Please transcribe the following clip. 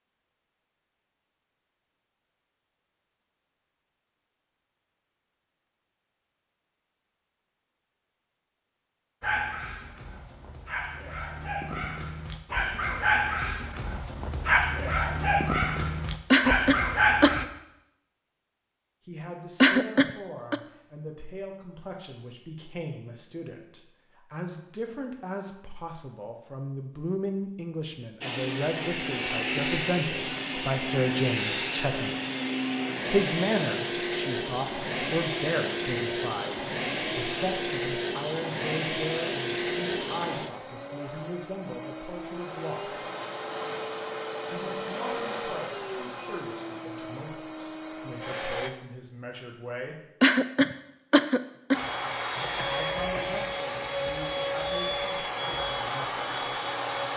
He had the square form and the pale complexion which became a student, as different as possible from the blooming Englishman of the red-whiskered type represented by Sir James Chetney. His manners, she thought, were very dignified. The set of his iron gray hair and his deep eye sockets made him resemble the portrait of Locke. He was not quite too seriously into motives, when proposed in his measured way.